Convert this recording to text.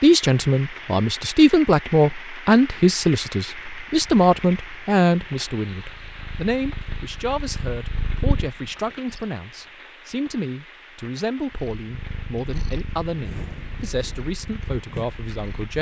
These gentlemen are Mr. Stephen Blackmore and his solicitors, Mr. Martmont and Mr. Winwood." The name, which Jarvis heard poor Geoffrey struggling to pronounce, seemed to me to resemble Pauline more than any other name. He possessed a recent photograph of his Uncle J.